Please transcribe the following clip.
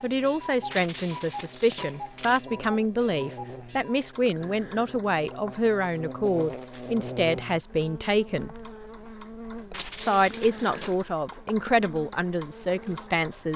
But it also strengthens the suspicion, fast becoming belief, that Miss Wynne went not away of her own accord, instead has been taken. Suicide is not thought of, incredible under the circumstances.